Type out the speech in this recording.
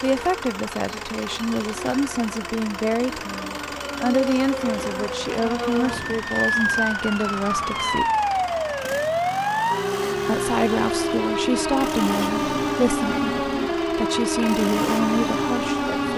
The effect of this agitation was a sudden sense of being very tired, under the influence of which she overcame her scruples and sank into the rustic seat. Outside Ralph's door, she stopped a moment, listening, but she seemed to hear only the hush that